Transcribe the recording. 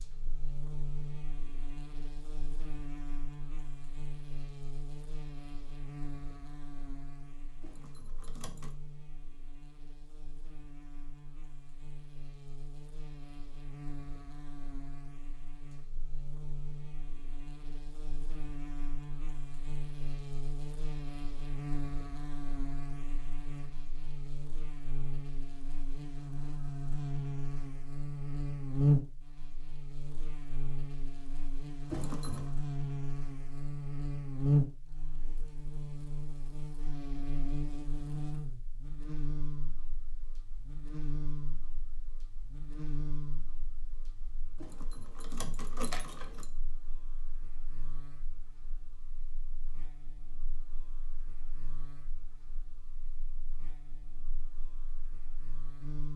(no speech)